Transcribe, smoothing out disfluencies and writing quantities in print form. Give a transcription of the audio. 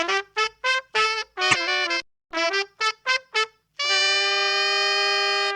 (no speech)